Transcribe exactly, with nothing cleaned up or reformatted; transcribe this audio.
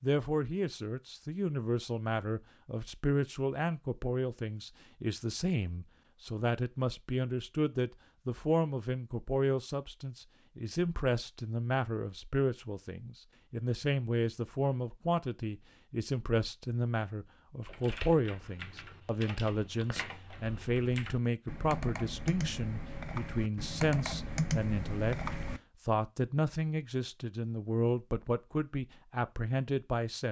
Therefore he asserts the universal matter of spiritual and corporeal things is the same, so that it must be understood that the form of incorporeal substance is impressed in the matter of spiritual things, in the same way as the form of quantity is impressed in the matter of corporeal things, of intelligence, and failing to make a proper distinction between sense and intellect, thought that nothing existed in the world but what could be apprehended by sense.